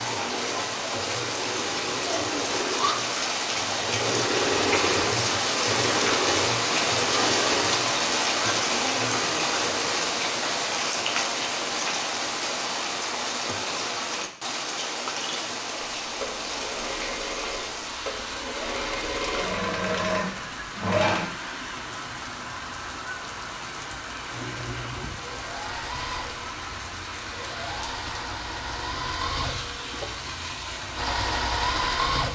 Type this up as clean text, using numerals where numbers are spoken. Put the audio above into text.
(no speech)